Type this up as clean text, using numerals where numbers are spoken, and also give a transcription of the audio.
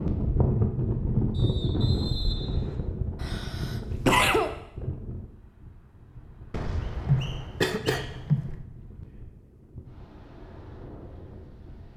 (no speech)